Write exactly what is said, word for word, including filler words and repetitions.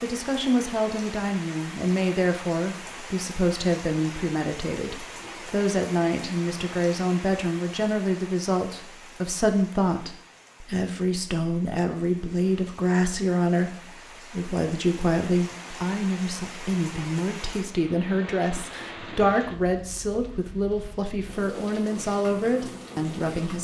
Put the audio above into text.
The discussion was held in the dining room and may therefore be supposed to have been premeditated. Those at night in Mister Gray's own bedroom were generally the result of sudden thought. "Every stone, every blade of grass, Your Honor," replied the Jew quietly. "I never saw anything more tasty than her dress. Dark red silk with little fluffy fur ornaments all over it," and rubbing his